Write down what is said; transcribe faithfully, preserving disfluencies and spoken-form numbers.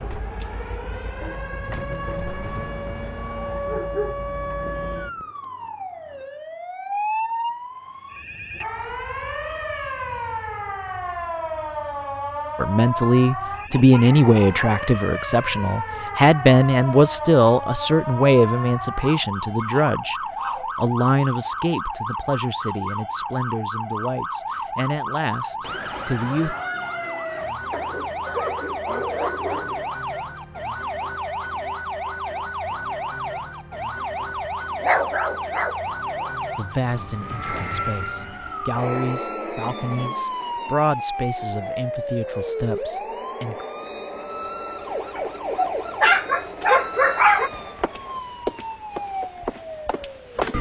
Or mentally, to be in any way attractive or exceptional had been and was still a certain way of emancipation to the drudge, a line of escape to the pleasure city and its splendors and delights, and at last, to the youth. The vast and intricate space, galleries, balconies, broad spaces of amphitheatral steps, and